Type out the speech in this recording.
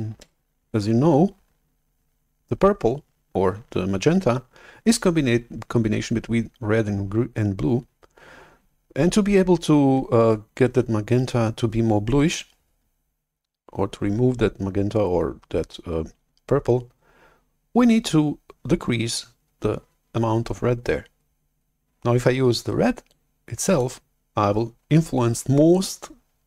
as you know, the purple or the magenta is combination between red and blue. And to be able to get that magenta to be more bluish, or to remove that magenta or that purple, we need to decrease the amount of red there. Now if I use the red itself, I will influence most